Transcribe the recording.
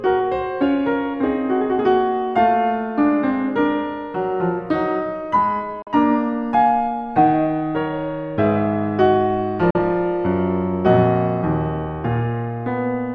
(no speech)